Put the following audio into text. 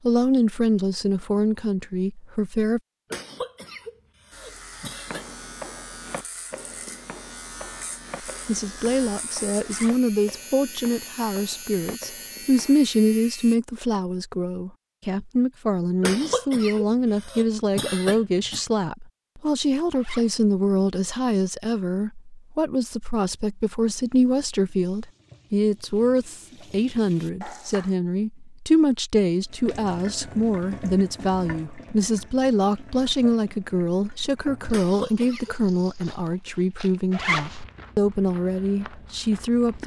Alone and friendless in a foreign country, her fair Mrs. Blaylock, sir, is one of those fortunate higher spirits whose mission it is to make the flowers grow. Captain McFarland released the wheel long enough to give his leg a roguish slap. While she held her place in the world as high as ever, what was the prospect before Sidney Westerfield? "It's worth 800, said Henry, too much dazed to ask more than its value. Mrs. Blaylock, blushing like a girl, shook her curl and gave the colonel an arch, reproving tap. Open already, she threw up the